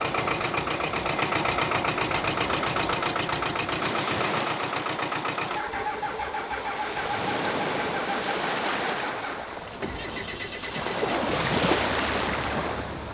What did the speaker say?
(no speech)